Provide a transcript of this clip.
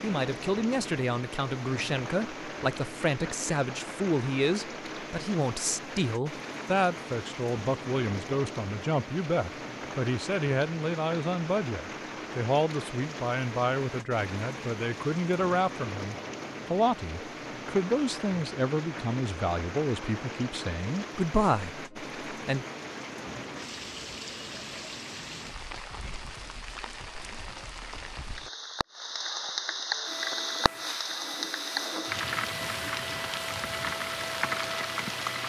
He might have killed him yesterday on account of Grushenka, like the frantic, savage fool he is, but he won't steal. That fixed old Buck Williams' ghost on the jump, you bet. But he said he hadn't laid eyes on Bud yet. They hauled the sweet by and by with a dragnet, but they couldn't get a rap from him. Pilati, could those things ever become as valuable as people keep saying? Goodbye. And...